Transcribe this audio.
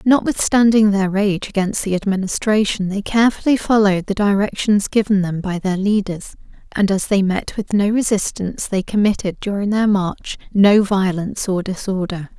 Notwithstanding their rage against the administration, they carefully followed the directions given them by their leaders, and as they met with no resistance, they committed during their march no violence or disorder.